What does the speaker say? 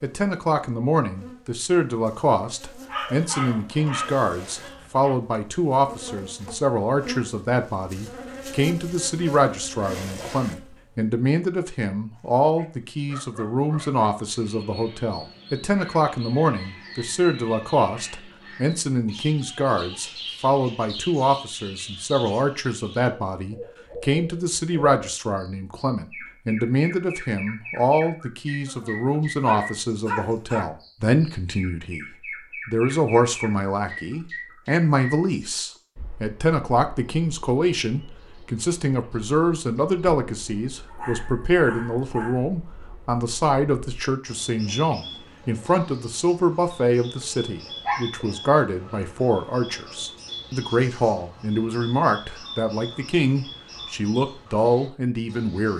At 10 o'clock in the morning, the Sieur de Lacoste, ensign in the King's Guards, followed by 2 officers and several archers of that body, came to the city registrar named Clement, and demanded of him all the keys of the rooms and offices of the hotel. At 10 o'clock in the morning, the Sieur de Lacoste, ensign in the King's Guards, followed by 2 officers and several archers of that body, came to the city registrar named Clement, and demanded of him all the keys of the rooms and offices of the hotel. Then, continued he, there is a horse for my lackey, and my valise. At 10 o'clock the king's collation, consisting of preserves and other delicacies, was prepared in the little room on the side of the Church of St. Jean, in front of the silver buffet of the city, which was guarded by 4 archers. The great hall, and it was remarked that, like the king, she looked dull and even weary.